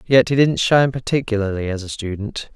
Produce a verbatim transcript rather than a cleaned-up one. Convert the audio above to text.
Yet he didn't shine particularly as a student.